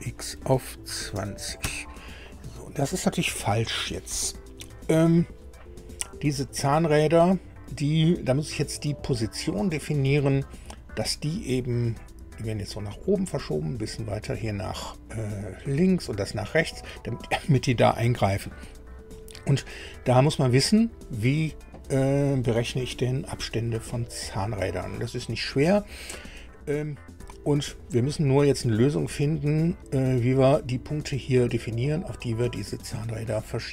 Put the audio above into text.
x auf 20. So, das ist natürlich falsch jetzt. Diese Zahnräder, da muss ich jetzt die Position definieren, dass die werden jetzt so nach oben verschoben, ein bisschen weiter hier nach links und das nach rechts, damit die da eingreifen. Und da muss man wissen, wie berechne ich denn Abstände von Zahnrädern. Das ist nicht schwer. Und wir müssen nur jetzt eine Lösung finden, wie wir die Punkte hier definieren, auf die wir diese Zahnräder